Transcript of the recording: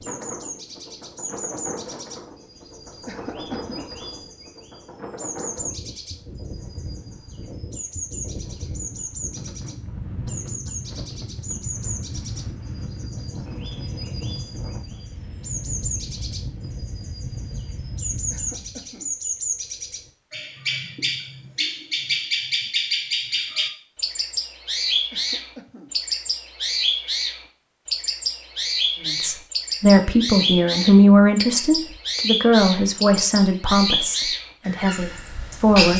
There are people here in whom you are interested? To the girl, his voice sounded pompous and heavy. Forward,